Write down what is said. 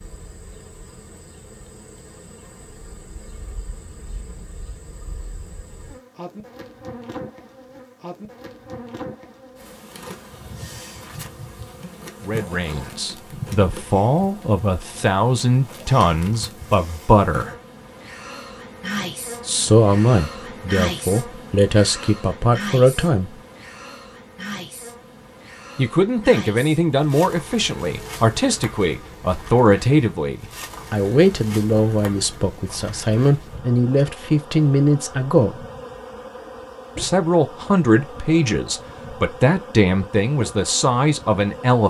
Red Rains. The fall of 1,000 tons of butter. Nice. So am I. Therefore, let us keep apart for a time. Nice. You couldn't think of anything done more efficiently, artistically, authoritatively. I waited below while you spoke with Sir Simon, and you left 15 minutes ago. Several hundred pages, but that damn thing was the size of an elephant.